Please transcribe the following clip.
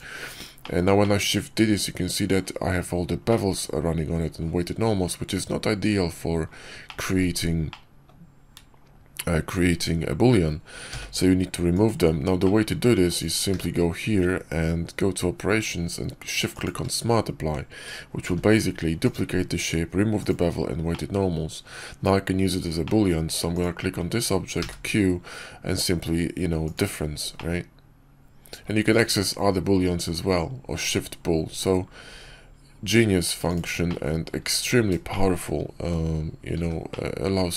And now when I shift this, you can see that I have all the bevels running on it and weighted normals, which is not ideal for creating a boolean. So you need to remove them. Now the way to do this is simply go here and go to operations and shift click on smart apply, which will basically duplicate the shape, remove the bevel and weighted normals. Now I can use it as a boolean, so I'm going to click on this object Q and simply, you know, difference, right? And you can access other booleans as well, or shift bool. So genius function and extremely powerful, you know, allows